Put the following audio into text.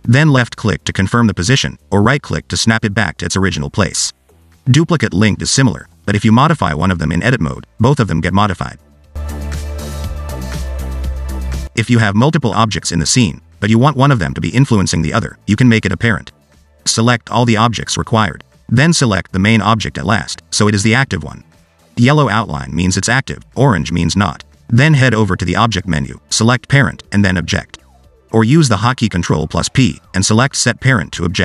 Then left-click to confirm the position, or right-click to snap it back to its original place. Duplicate linked is similar, but if you modify one of them in edit mode, both of them get modified. If you have multiple objects in the scene, but you want one of them to be influencing the other, you can make it apparent. Select all the objects required. Then select the main object at last, so it is the active one. Yellow outline means it's active, orange means not. Then head over to the Object menu, select Parent, and then Object. Or use the hotkey Ctrl+P, and select Set Parent to Object.